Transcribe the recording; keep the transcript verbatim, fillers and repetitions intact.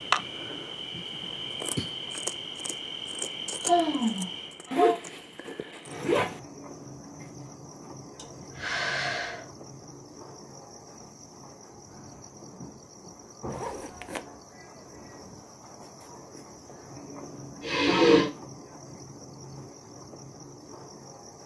(no speech)